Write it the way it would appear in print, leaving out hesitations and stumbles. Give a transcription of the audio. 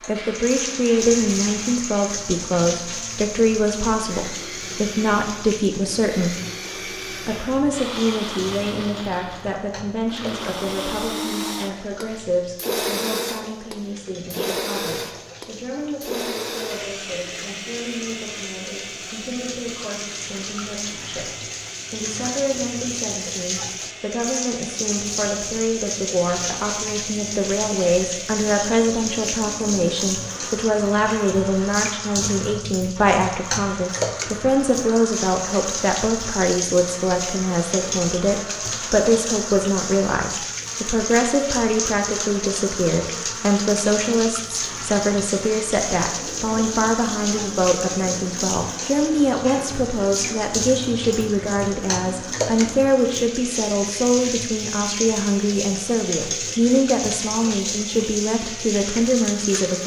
If the breach created in 1912 could be closed, victory was possible. If not, defeat was certain. A promise of unity lay in the fact that the conventions of the Republicans and Progressives could hold simultaneously in Chicago. The German Republic still existed, and German naval commanders continued their course of strengthening relationship. In December of 1917, the government assumed for the period of the war the operation of the railways under a presidential proclamation which was elaborated in March 1918 by Act of Congress. The friends of Roosevelt hoped that both parties would select him as their candidate, but this hope was not realized. The Progressive Party practically disappeared, and the Socialists suffered a severe setback, falling far behind in the vote of 1912. Germany at once proposed that the issue should be regarded as an affair which should be settled solely between Austria-Hungary and Serbia, meaning that the small nation should be left to the tender mercies of a